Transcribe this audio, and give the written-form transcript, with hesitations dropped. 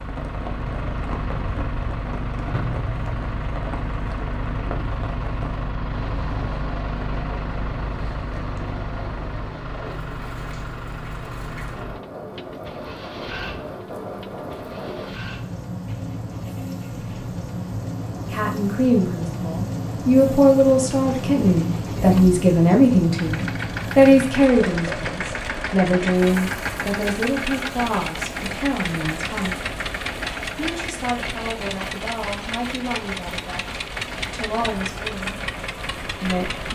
Cat and cream, Principal. You a poor little starved kitten that he's given everything to, that he's carried in his place, never dreamed that those little pink claws could count in his heart. You just thought it probably not the doll might be wrong about it, till all was blue. But